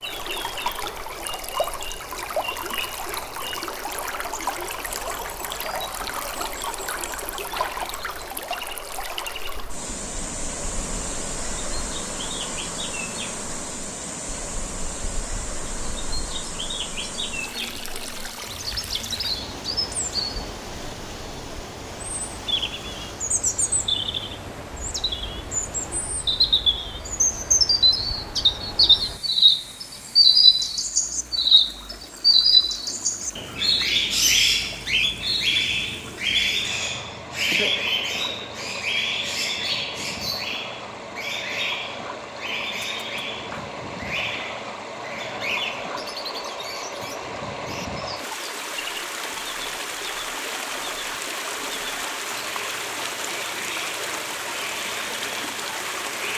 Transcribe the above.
(no speech)